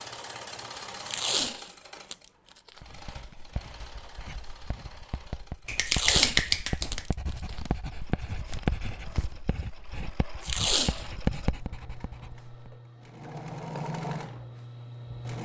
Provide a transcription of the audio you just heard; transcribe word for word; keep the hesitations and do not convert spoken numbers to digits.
(no speech)